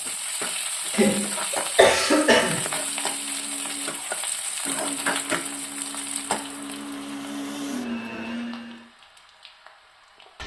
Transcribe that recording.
(no speech)